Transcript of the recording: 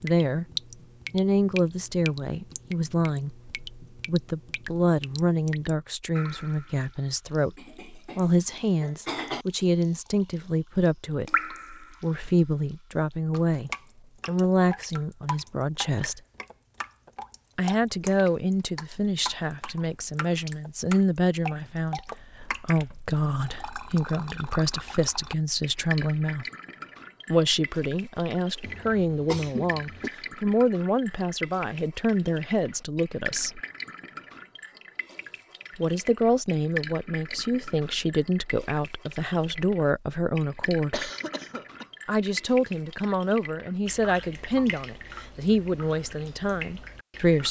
There, in an angle of the stairway, he was lying, with the blood running in dark streams from a gap in his throat, while his hands, which he had instinctively put up to it, were feebly dropping away and relaxing on his broad chest. I had to go into the finished half to make some measurements, and in the bedroom I found... "Oh, God!" he groaned, and pressed a fist against his trembling mouth. "Was she pretty?" I asked, hurrying the woman along, for more than one passer-by had turned their heads to look at us. "What is the girl's name, and what makes you think she didn't go out of the house door of her own accord?" "I just told him to come on over, and he said I could depend on it that he wouldn't waste any time." 3 or